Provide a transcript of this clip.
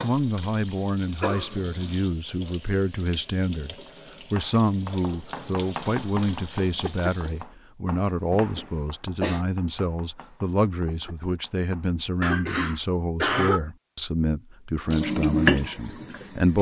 Among the high-born and high-spirited youths who repaired to his standard were some who, though quite willing to face a battery, were not at all disposed to deny themselves the luxuries with which they had been surrounded in Soho Square, submit to French domination, and